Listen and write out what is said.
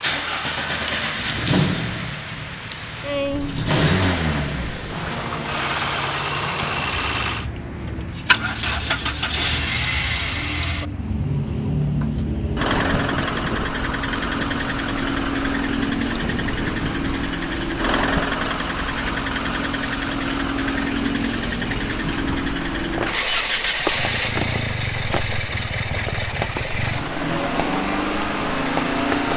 Hey,